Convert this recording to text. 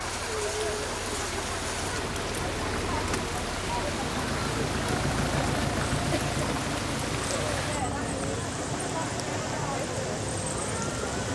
(no speech)